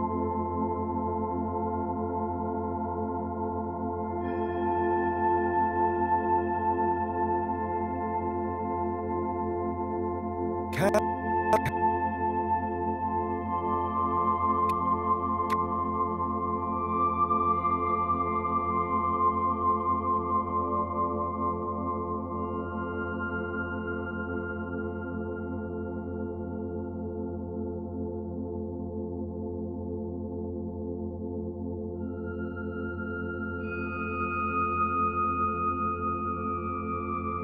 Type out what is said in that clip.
(no speech)